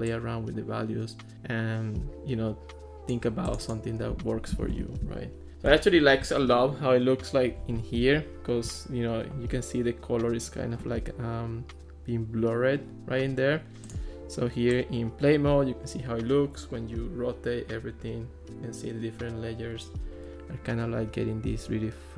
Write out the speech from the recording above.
play around with the values and, you know, think about something that works for you, right? So I actually like a lot how it looks like in here, because, you know, you can see the color is kind of like being blurred right in there. So here in play mode, you can see how it looks when you rotate everything. You can see the different layers are kind of like getting this really